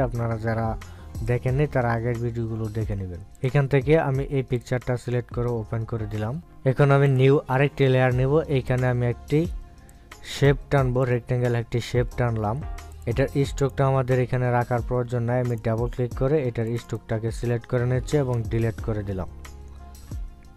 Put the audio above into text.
আপনারা যারা দেখেননি তারা আগের ভিডিওগুলো দেখে নেবেন। এখান থেকে আমি এই পিকচারটা সিলেক্ট করে ওপেন করে দিলাম। এখন আমি নিউ আরেকটি লেয়ার নেব। এইখানে আমি একটি শেপ টানবো, রেক্টেঙ্গেল একটি শেপ টানলাম। এটার স্ট্রোকটা আমাদের এখানে রাখার প্রয়োজন নাই, আমি ডাবল ক্লিক করে এটার স্ট্রোকটাকে সিলেক্ট করে নিচ্ছি এবং ডিলিট করে দিলাম।